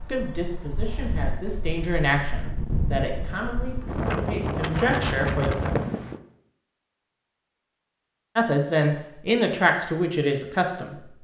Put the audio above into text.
Good disposition has this danger in action, that it commonly precipitates conjecture for the methods and in the tracks to which it is accustomed.